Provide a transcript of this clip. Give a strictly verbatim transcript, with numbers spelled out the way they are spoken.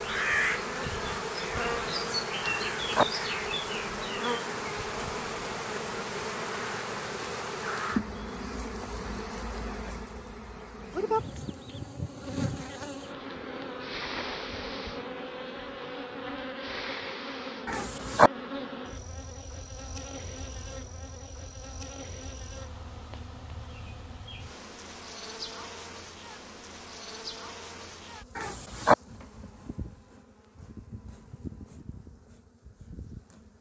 What about